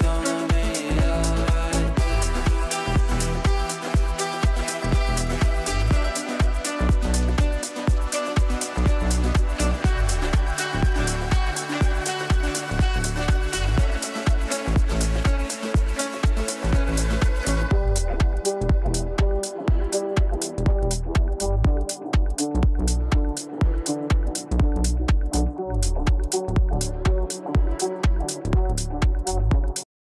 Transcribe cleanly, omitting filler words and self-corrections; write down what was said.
gonna be alright.